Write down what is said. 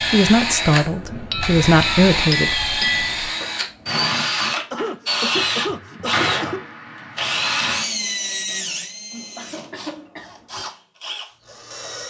He was not startled. He was not irritated.